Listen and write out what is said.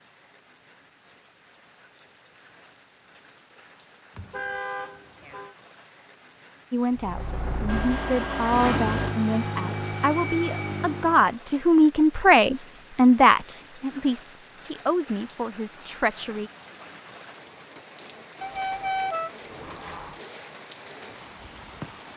He went out. When he stood all that and went out, I will be a god to whom he can pray, and that, at least, he owes me for his treachery.